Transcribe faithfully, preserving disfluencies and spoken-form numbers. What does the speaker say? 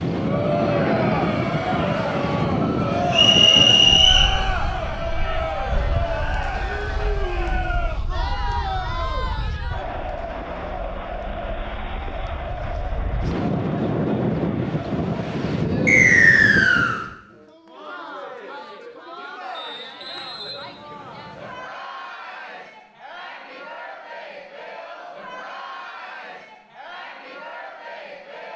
(no speech)